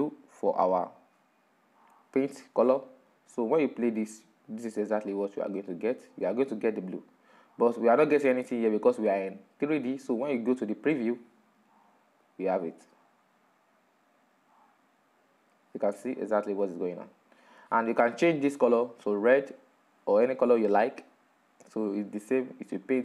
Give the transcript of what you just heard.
for our paint color. So when you play this is exactly what you are going to get. You are going to get the blue, but we are not getting anything here because we are in 3D. So when you go to the preview, we have it. You can see exactly what is going on, and you can change this color to red or any color you like. So it's the same. It's a paint